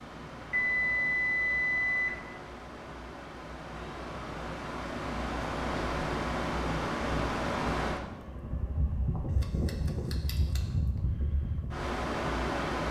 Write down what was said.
(no speech)